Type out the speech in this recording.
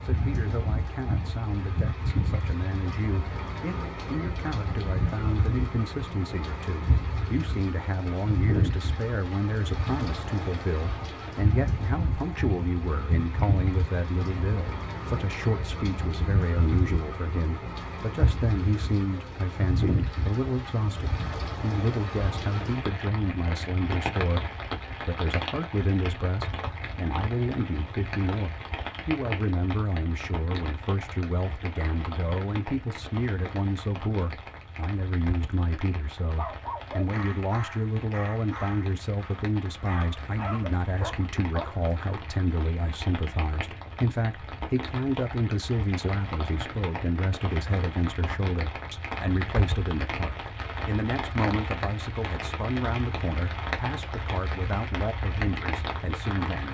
Said Peter, though I cannot sound the depths in such a man as you, yet in your character I found an inconsistency or two. You seem to have long years to spare when there's a promise to fulfill, and yet how punctual you were in calling with that little bill. Such a short speech was very unusual for him, but just then he seemed, I fancied, a little exhausted. You little guessed how deep it drained my slender store, but there's a heart within this breast, and I will lend you 50 more. You well remember, I am sure, when first your wealth began to go, and people sneered at one so poor. I never used my Peter so. And when you'd lost your little all and found yourself a thing despised, I need not ask you to recall how tenderly I sympathized. In fact, he climbed up into Sylvie's lap as he spoke and rested his head against her shoulder and replaced it in the cart. In the next moment the bicycle had spun round the corner, past the cart without let or hindrance, and soon vanished.